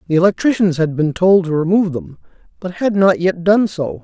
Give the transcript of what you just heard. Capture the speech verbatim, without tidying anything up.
The electricians had been told to remove them, but had not yet done so.